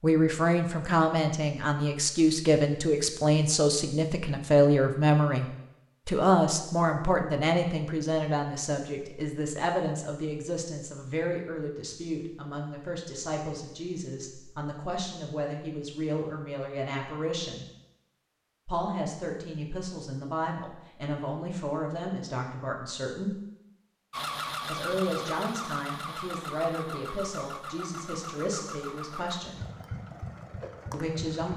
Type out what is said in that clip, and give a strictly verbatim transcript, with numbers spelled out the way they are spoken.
We refrain from commenting on the excuse given to explain so significant a failure of memory. To us, more important than anything presented on this subject is this evidence of the existence of a very early dispute among the first disciples of Jesus on the question of whether he was real or merely an apparition. Paul has thirteen epistles in the Bible, and of only four of them is Doctor Barton certain. As early as John's time, if he was the writer of the epistle, Jesus' historicity was questioned. Which is